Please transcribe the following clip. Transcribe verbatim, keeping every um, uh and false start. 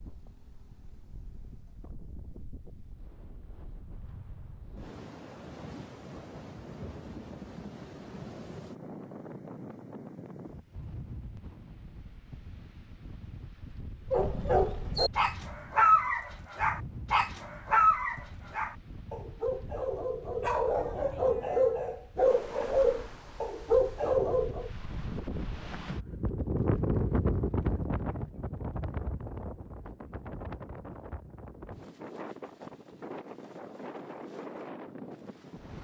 (no speech)